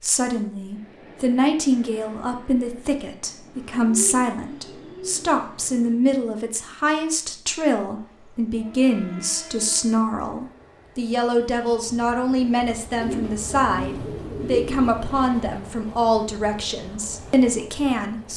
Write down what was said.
Suddenly, the nightingale up in the thicket becomes silent, stops in the middle of its highest trill, and begins to snarl. The yellow devils not only menace them from the side, they come upon them from all directions, and as it can,